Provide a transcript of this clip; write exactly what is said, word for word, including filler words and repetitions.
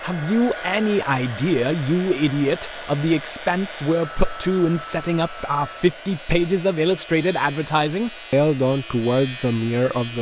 Have you any idea, you idiot, of the expense we're put to in setting up our fifty pages of illustrated advertising? Held on toward the mirror of the